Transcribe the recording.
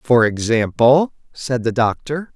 For example, said the doctor,